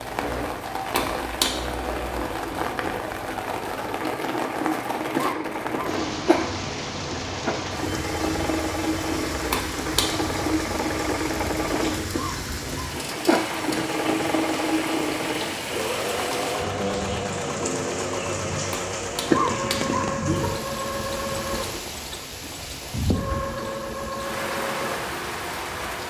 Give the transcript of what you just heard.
(no speech)